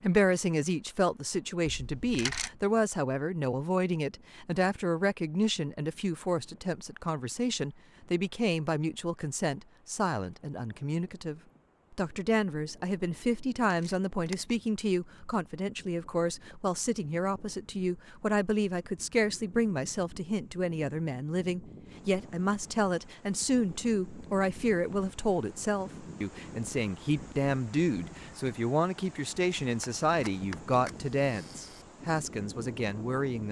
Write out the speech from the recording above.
Embarrassing as each felt the situation to be, there was, however, no avoiding it, and after a recognition and a few forced attempts at conversation, they became, by mutual consent, silent and uncommunicative. "Dr. Danvers, I have been 50 times on the point of speaking to you, confidentially, of course, while sitting here opposite to you, what I believe I could scarcely bring myself to hint to any other man living. Yet I must tell it, and soon, too, or I fear it will have told itself." And saying, "Keep damn dude, so if you want to keep your station in society, you've got to dance." Haskins was again worrying them.